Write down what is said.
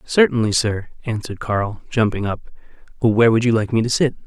"Certainly, sir," answered Carl, jumping up. "Where would you like me to sit?"